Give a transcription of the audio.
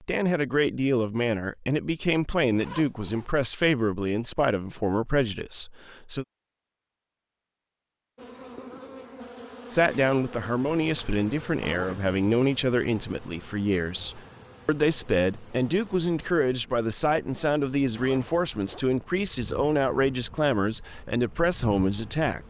Dan had a great deal of manner, and it became plain that Duke was impressed favorably in spite of former prejudice. So sat down with the harmonious but indifferent air of having known each other intimately for years. They sped, and Duke was encouraged by the sight and sound of these reinforcements to increase his own outrageous clamors and to press home his attack.